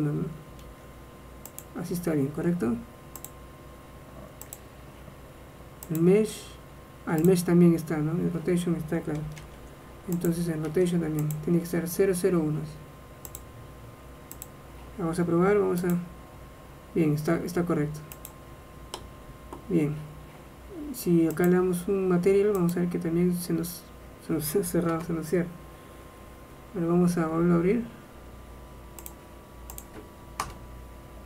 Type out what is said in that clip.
Así está bien, ¿correcto? El mesh, al mesh también está, ¿no? El rotation está claro. Entonces el rotation también tiene que estar 001. Vamos a probar, bien, está correcto. Bien, si acá le damos un material, vamos a ver que también se nos ha cerrado, se nos cierra. Ahora vamos a volver a abrir.